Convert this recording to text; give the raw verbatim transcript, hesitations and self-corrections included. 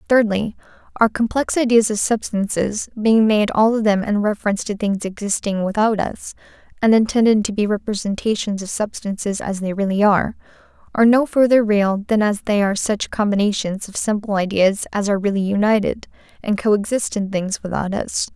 Thirdly, our complex ideas of substances, being made all of them in reference to things existing without us, and intended to be representations of substances as they really are, are no further real than as they are such combinations of simple ideas as are really united, and coexist in things without us.